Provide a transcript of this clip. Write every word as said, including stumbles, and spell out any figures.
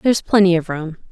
There's plenty of room.